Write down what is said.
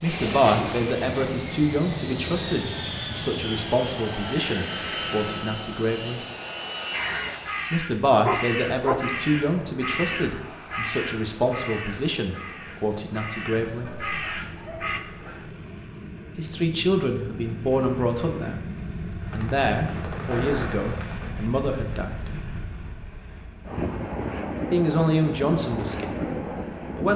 Mr. Barr says that Everett is too young to be trusted in such a responsible position, quoted Natty gravely. Mr. Barr says that Everett is too young to be trusted in such a responsible position, quoted Natty gravely. His 3 children had been born and brought up there, and there, 4 years ago, the mother had died. Seeing as only young Johnson was skipper,